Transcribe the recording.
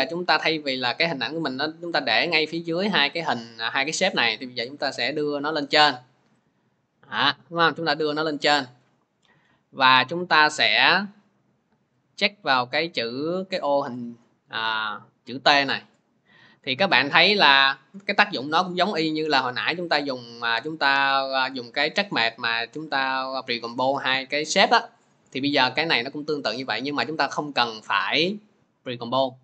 chúng ta thay vì là cái hình ảnh của mình chúng ta để ngay phía dưới hai cái shape này, thì bây giờ chúng ta sẽ đưa nó lên trên. Đúng không? Chúng ta đưa nó lên trên và chúng ta sẽ check vào cái ô hình chữ T này. Thì các bạn thấy là cái tác dụng nó cũng giống y như là hồi nãy chúng ta dùng cái trackmate mà chúng ta recompo hai cái shape á. Thì bây giờ cái này nó cũng tương tự như vậy, nhưng mà chúng ta không cần phải recompo.